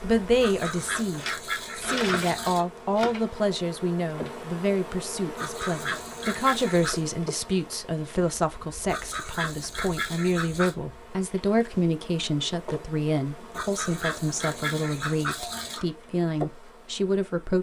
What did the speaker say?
But they are deceived, seeing that of all the pleasures we know, the very pursuit is pleasure. The controversies and disputes of the philosophical sects upon this point are merely verbal. As the door of communication shut the three in, Coulson felt himself a little aggrieved. Deep feeling, she would have reproached